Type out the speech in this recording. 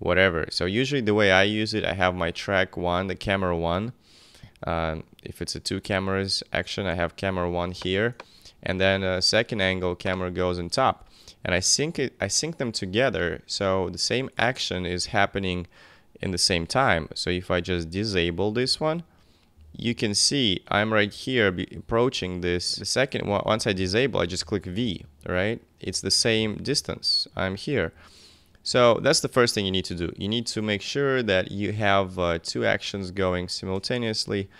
whatever. So usually the way I use it, I have my track 1, the camera 1. If it's a 2 cameras action, I have camera 1 here, and then a second angle camera goes on top, and I sync them together, so the same action is happening in the same time. So if I just disable this one, you can see I'm right here approaching this. The second one, once I disable, I just click V, right? It's the same distance. I'm here. So that's the first thing you need to do. You need to make sure that you have 2 actions going simultaneously.